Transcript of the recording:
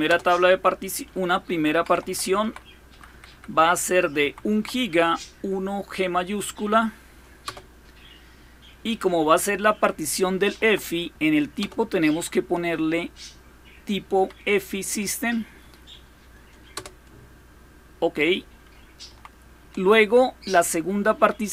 Primera tabla de una primera partición va a ser de 1 giga, 1 G mayúscula, y como va a ser la partición del EFI, en el tipo tenemos que ponerle tipo EFI System. Ok. Luego la segunda partición